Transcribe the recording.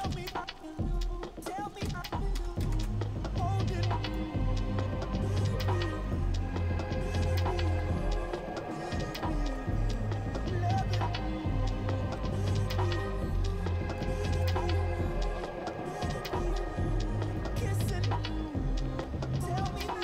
(no speech)